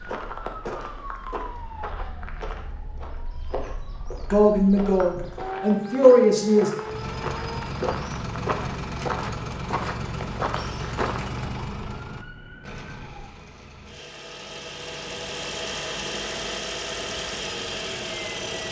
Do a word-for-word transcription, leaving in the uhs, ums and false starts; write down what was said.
Gog and Magog, and furiously as